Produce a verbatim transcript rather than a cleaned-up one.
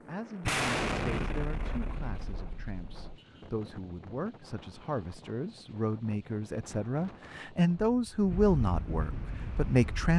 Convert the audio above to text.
As in the United States, there are two classes of tramps. Those who would work, such as harvesters, road makers, et cetera, and those who will not work, but make tramp